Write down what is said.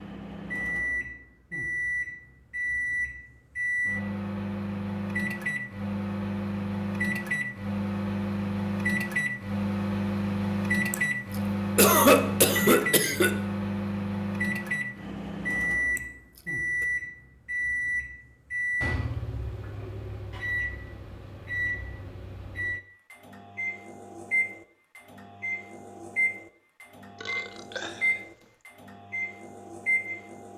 (no speech)